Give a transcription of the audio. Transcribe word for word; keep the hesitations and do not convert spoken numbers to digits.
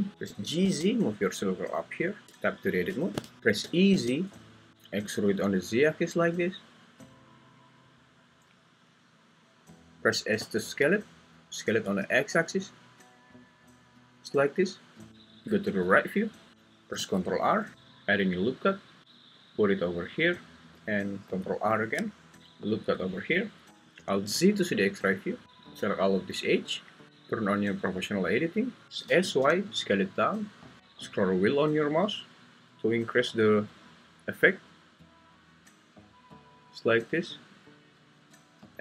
Press G Z, move your circle up here, tap to the edit mode, press E Z, extrude on the Z-axis like this, press S to scale it, scale it on the X-axis, just like this. Go to the right view, press Control R, add a new loop cut, put it over here, and Control R again, loop cut over here, Alt Z to see the X right view, select all of this edge, turn on your professional editing, S Y, scale it down, scroll wheel on your mouse to increase the effect, just like this.